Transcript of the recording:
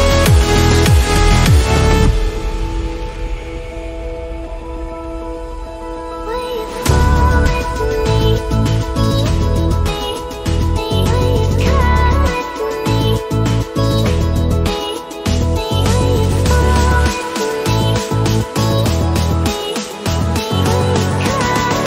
(no speech)